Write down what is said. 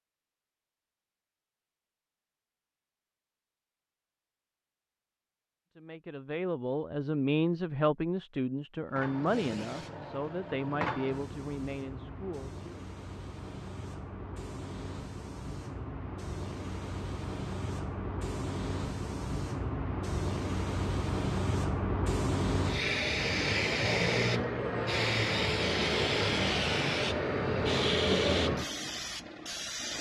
To make it available as a means of helping the students to earn money enough so that they might be able to remain in school.